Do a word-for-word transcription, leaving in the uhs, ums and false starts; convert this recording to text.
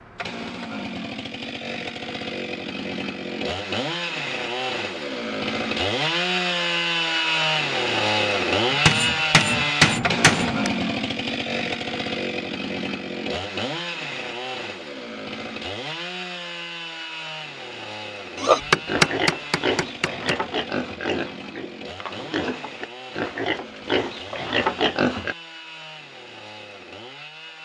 (no speech)